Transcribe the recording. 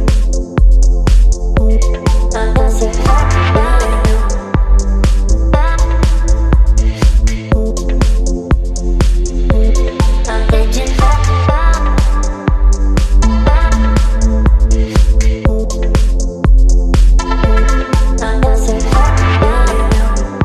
(no speech)